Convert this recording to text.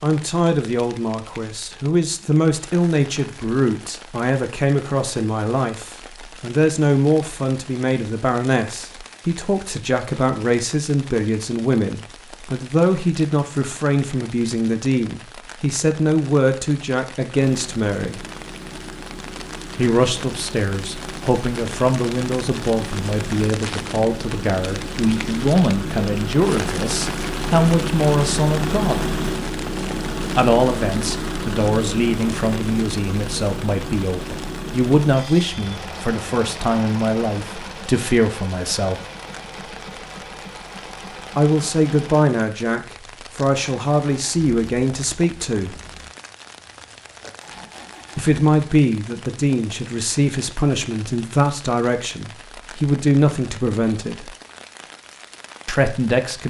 I'm tired of the old Marquis, who is the most ill-natured brute I ever came across in my life, and there's no more fun to be made of the Baroness. He talked to Jack about races and billiards and women, but though he did not refrain from abusing Nadine, he said no word to Jack against Mary. He rushed upstairs, hoping that from the windows above he might be able to call to the guard, "Weak woman can endure this, how much more a son of God?" At all events, the doors leading from the museum itself might be open. You would not wish me, for the first time in my life, to fear for myself. I will say goodbye now, Jack, for I shall hardly see you again to speak to. If it might be that the Dean should receive his punishment in that direction, he would do nothing to prevent it. Threatened excommunication